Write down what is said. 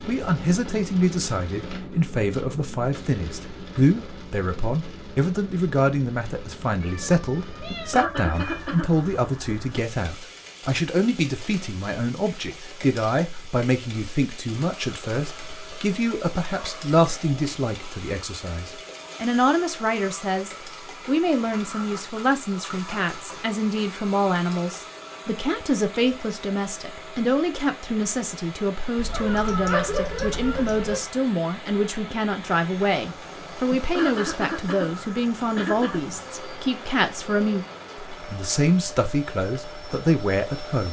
we unhesitatingly decided in favour of the 5 thinnest, who, thereupon, evidently regarding the matter as finally settled, sat down and told the other 2 to get out. I should only be defeating my own object, did I, by making you think too much at first, give you a perhaps lasting dislike to the exercise. An anonymous writer says, "We may learn some useful lessons from cats, as indeed from all animals. The cat is a faithless domestic, and only kept through necessity to oppose to another domestic which incommodes us still more and which we cannot drive away. For we pay no respect to those who, being fond of all beasts, keep cats for amuse." In the same stuffy clothes that they wear at home.